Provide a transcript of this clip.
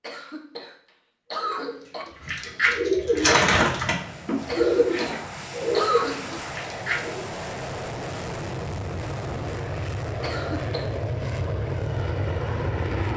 (no speech)